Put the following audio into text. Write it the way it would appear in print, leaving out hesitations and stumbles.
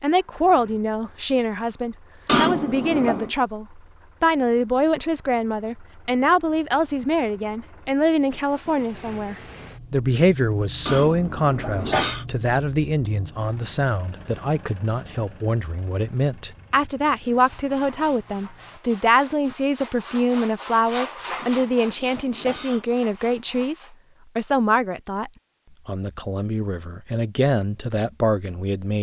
And they quarreled, you know, she and her husband. That was the beginning of the trouble. Finally the boy went to his grandmother, and now I believe Elsie's married again, and living in California somewhere. Their behavior was so in contrast to that of the Indians on the Sound that I could not help wondering what it meant. After that, he walked to the hotel with them, through dazzling seas of perfume and of flowers, under the enchanting shifting green of great trees, or so Margaret thought, on the Columbia River, and again to that bargain we had made